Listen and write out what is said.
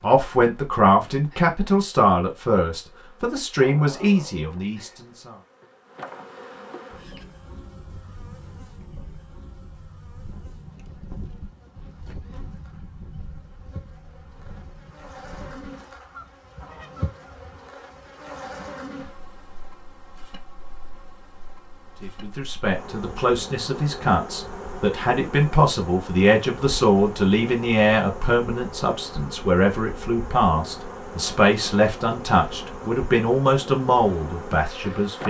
Off went the craft in capital style at first, for the stream was easy on the eastern side. With respect to the closeness of his cuts, that had it been possible for the edge of the sword to leave in the air a permanent substance wherever it flew past, the space left untouched would have been almost a mould of Bathsheba's feet.